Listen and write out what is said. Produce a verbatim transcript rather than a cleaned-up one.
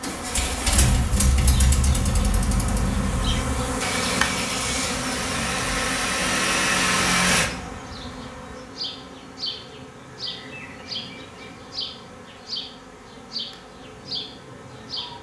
(no speech)